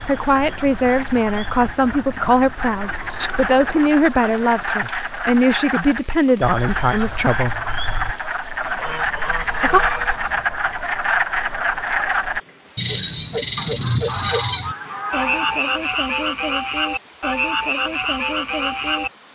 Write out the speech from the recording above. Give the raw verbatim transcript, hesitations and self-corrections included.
Her quiet, reserved manner caused some people to call her proud, but those who knew her better loved her, and knew she could be depended on in time of trouble.